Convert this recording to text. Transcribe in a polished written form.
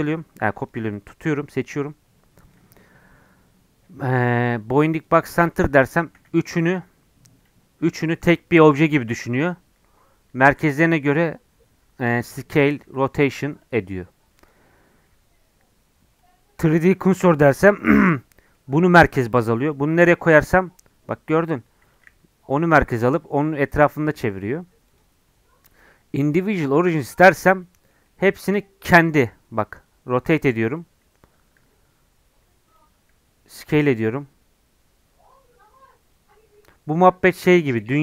kopyalıyorum, tutuyorum, seçiyorum. Bounding box center dersem üçünü tek bir obje gibi düşünüyor. Merkezlerine göre scale, rotation ediyor. 3D cursor dersem bunu merkez baz alıyor. Bunu nereye koyarsam bak gördün. Onu merkez alıp onun etrafında çeviriyor. Individual origins dersem hepsini kendi bak rotate ediyorum. Scale ediyorum. Bu muhabbet şey gibi